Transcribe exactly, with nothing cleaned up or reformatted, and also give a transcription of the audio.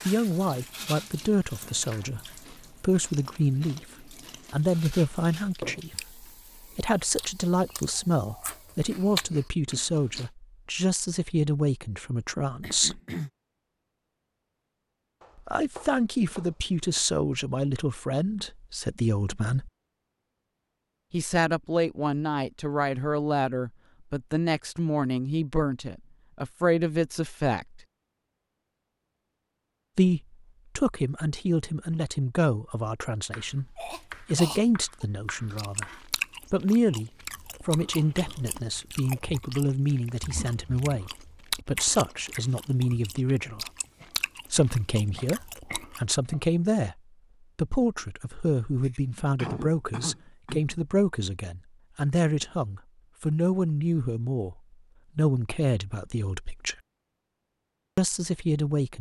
The young wife wiped the dirt off the soldier, first with a green leaf, and then with her fine handkerchief. It had such a delightful smell that it was to the pewter soldier just as if he had awakened from a trance. "I thank you for the pewter soldier, my little friend," said the old man. He sat up late one night to write her a letter, but the next morning he burnt it, afraid of its effect. The "took him and healed him and let him go" of our translation is against the notion rather, but merely from its indefiniteness being capable of meaning that he sent him away. But such is not the meaning of the original. Something came here, and something came there. The portrait of her who had been found at the broker's came to the broker's again, and there it hung, for no one knew her more. No one cared about the old picture. Just as if he had awakened